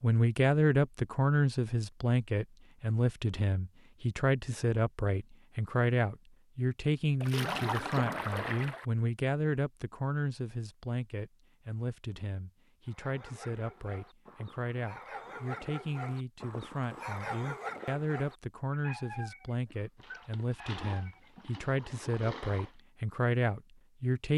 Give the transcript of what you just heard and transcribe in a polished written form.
When we gathered up the corners of his blanket and lifted him, he tried to sit upright and cried out, "You're taking me to the front, aren't you?" When we gathered up the corners of his blanket and lifted him, he tried to sit upright and cried out, "You're taking me to the front, aren't you?" Gathered up the corners of his blanket and lifted him, he tried to sit upright and cried out, "You're taking